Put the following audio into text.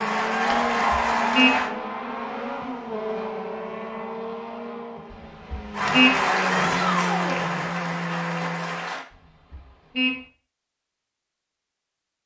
(no speech)